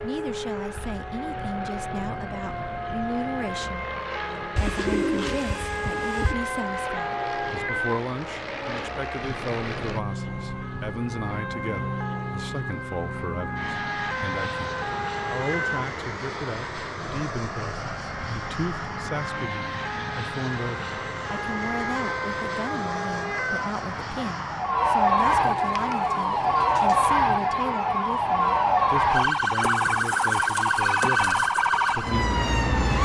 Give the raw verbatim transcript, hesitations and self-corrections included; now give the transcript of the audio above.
Neither shall I say anything just now about remuneration, as I am convinced that you will be satisfied. Just before lunch, unexpectedly fell into Kavasi's, Evans and I together, a second fall for Evans, and I can't. Our old tracks had drifted out, deep in places, and toothed saskatoon had formed over. I can wear that with a gun in my hand, but not with a pin, so I must go to Lymington and see what a tailor can do for me. At this point, the banners of the Midway should be given, but the